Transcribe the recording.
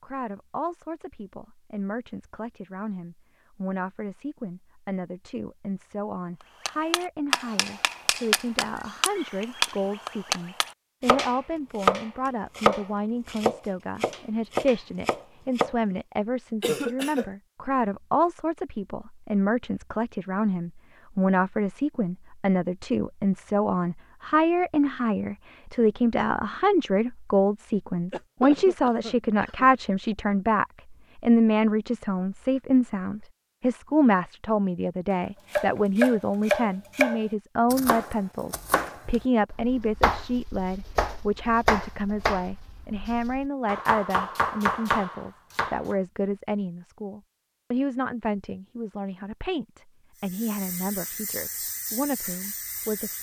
crowd of all sorts of people and merchants collected round him. One offered a sequin, another 2, and so on, higher and higher, till they came to 100 gold sequins. They had all been born and brought up near the winding Conestoga, and had fished in it and swam in it ever since they could remember. A crowd of all sorts of people and merchants collected round him. One offered a sequin, another 2, and so on, higher and higher, till they came to 100 gold sequins. When she saw that she could not catch him, she turned back, and the man reached his home safe and sound. His schoolmaster told me the other day that when he was only 10, he made his own lead pencils, picking up any bits of sheet lead which happened to come his way, and hammering the lead out of them and making pencils that were as good as any in the school. When he was not inventing, he was learning how to paint, and he had a number of teachers, one of whom was a